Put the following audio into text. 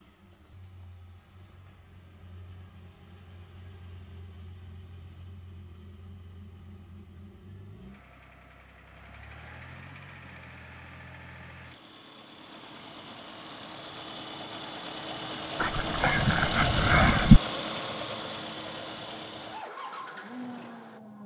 (no speech)